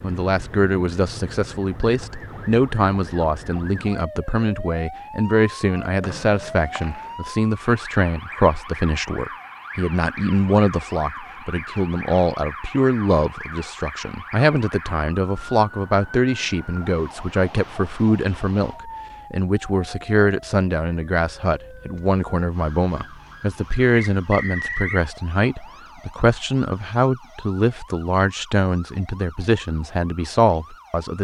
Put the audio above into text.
When the last girder was thus successfully placed, no time was lost in linking up the permanent way, and very soon I had the satisfaction of seeing the first train cross the finished work. He had not eaten one of the flock, but had killed them all out of pure love of destruction. I happened at the time to have a flock of about 30 sheep and goats, which I kept for food and for milk, and which were secured at sundown in a grass hut at one corner of my boma. As the piers and abutments progressed in height, the question of how to lift the large stones into their positions had to be solved, because of the